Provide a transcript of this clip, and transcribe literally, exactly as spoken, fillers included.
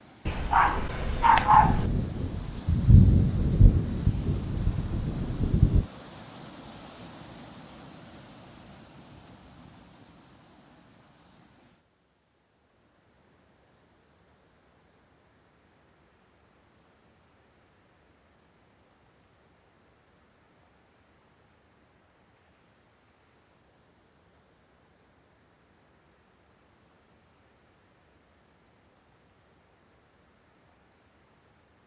(no speech)